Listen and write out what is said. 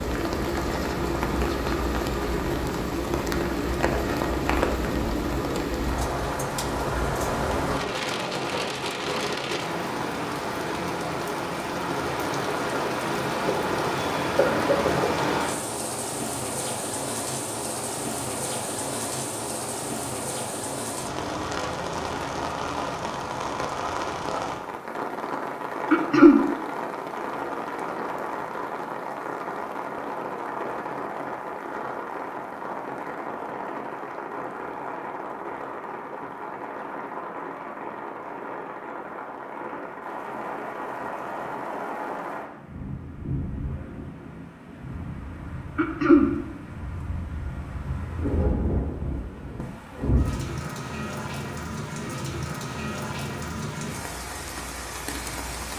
(no speech)